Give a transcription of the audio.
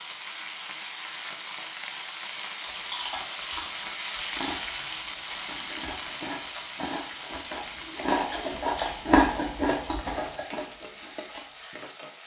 (no speech)